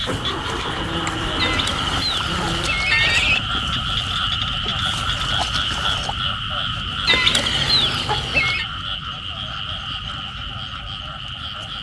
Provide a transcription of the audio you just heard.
(no speech)